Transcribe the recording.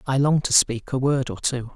I long to speak a word or two.